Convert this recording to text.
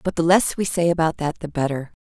But the less we say about that, the better.